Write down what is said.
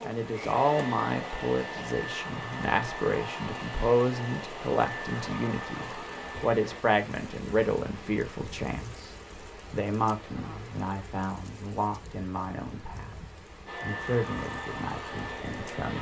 and it is all my politicization and aspiration to compose and to collect into unity what is fragment and riddle and fearful chance. They mocked me, and I found and walked in mine own path, and certainly did not keep them from